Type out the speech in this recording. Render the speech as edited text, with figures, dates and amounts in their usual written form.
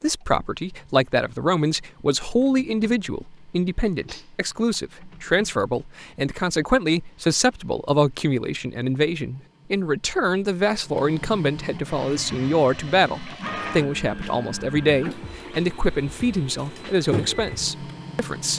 This property, like that of the Romans, was wholly individual, independent, exclusive, transferable, and consequently susceptible of accumulation and invasion. In return, the vassal or incumbent had to follow the seigneur to battle, a thing which happened almost every day, and equip and feed himself at his own expense. Difference.